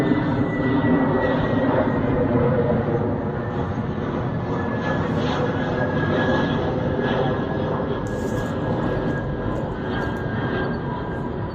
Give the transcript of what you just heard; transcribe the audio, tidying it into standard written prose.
(no speech)